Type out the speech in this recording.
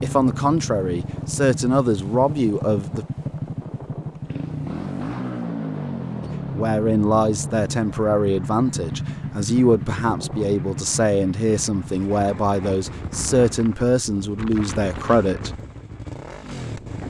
If, on the contrary, certain others rob you of the wherein lies their temporary advantage, as you would perhaps be able to say and hear something whereby those certain persons would lose their credit.